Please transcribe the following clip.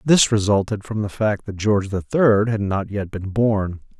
This resulted from the fact that George III had not yet been born.